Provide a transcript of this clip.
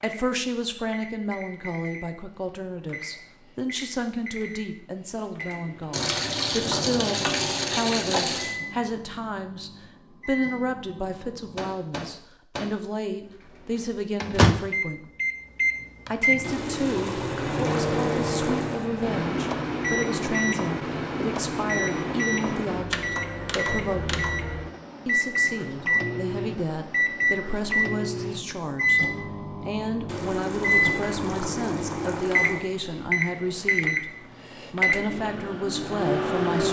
At first she was frantic and melancholy by quick alternatives, then she sunk into a deep and settled melancholy, which still, however, has at times been interrupted by fits of wildness, and of late these have again been frequent. I tasted, too, what was called the sweet of revenge, but it was transient, it expired even with the object that provoked it. He succeeded, the heavy debt that oppressed me was discharged, and when I would have expressed my sense of the obligation I had received, my benefactor was fled from my